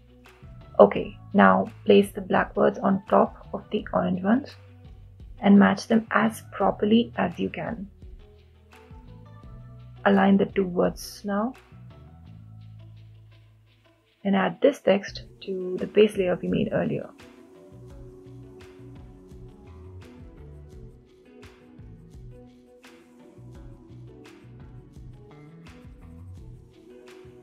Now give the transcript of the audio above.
Okay, now place the black words on top of the orange ones and match them as properly as you can. Align the two words now and add this text to the base layer we made earlier.